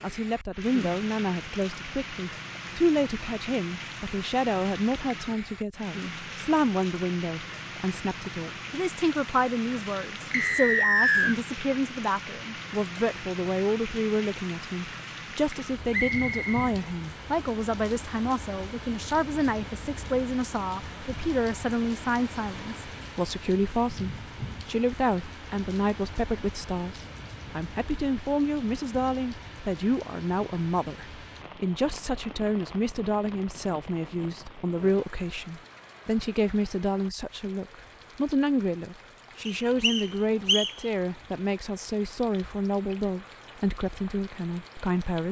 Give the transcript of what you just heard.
as he leapt at the window Nana had closed it quickly, too late to catch him, but his shadow had not had time to get out. Slam went the window and snapped the door. To this Tink replied in these words, "You silly ass," and disappeared into the bathroom. It was dreadful the way all the three were looking at him, just as if they did not admire him. Michael was up by this time also, looking as sharp as a knife, with 6 blades and a saw, but Peter suddenly signed silence. It was securely fastened. She looked out, and the night was peppered with stars. "I'm happy to inform you, Mrs. Darling, that you are now a mother," in just such a tone as Mr. Darling himself may have used on the real occasion. Then she gave Mr. Darling such a look, not an angry look. She showed him the great red tear that makes us so sorry for noble dogs, and crept into her kennel. Kind parrot,